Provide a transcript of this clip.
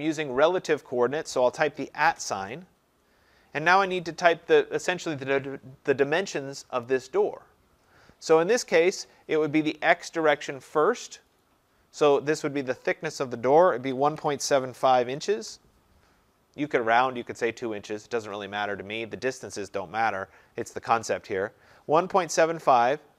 using relative coordinates, so I'll type the @ sign. And now I need to type essentially the dimensions of this door. So in this case, it would be the x direction first. So this would be the thickness of the door. It would be 1.75 inches. You could round, you could say 2 inches. It doesn't really matter to me. The distances don't matter. It's the concept here. 1.75